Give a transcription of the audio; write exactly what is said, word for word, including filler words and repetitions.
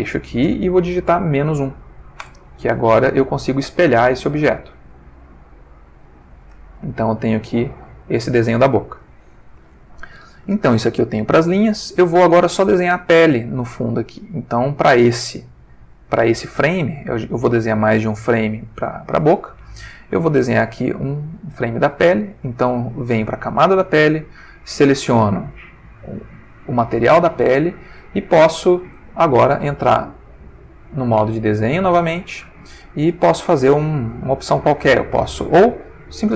Deixo aqui e vou digitar menos um, que agora eu consigo espelhar esse objeto. Então eu tenho aqui esse desenho da boca. Então isso aqui eu tenho para as linhas. Eu vou agora só desenhar a pele no fundo aqui. Então para esse, para esse frame, eu, eu vou desenhar mais de um frame para a boca. Eu vou desenhar aqui um frame da pele. Então venho para a camada da pele, seleciono o material da pele e posso agora entrar no modo de desenho novamente e posso fazer um, uma opção qualquer. Eu posso ou simplesmente